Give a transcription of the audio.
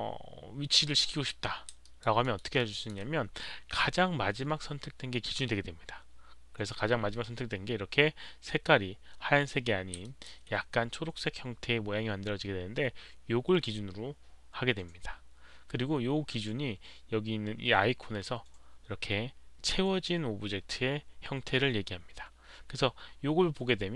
위치를 시키고 싶다 라고 하면 어떻게 해줄 수 있냐면 가장 마지막 선택된 게 기준이 되게 됩니다. 그래서 가장 마지막 선택된 게 이렇게 색깔이 하얀색이 아닌 약간 초록색 형태의 모양이 만들어지게 되는데 요걸 기준으로 하게 됩니다. 그리고 요 기준이 여기 있는 이 아이콘에서 이렇게 채워진 오브젝트의 형태를 얘기합니다. 그래서 요걸 보게 되면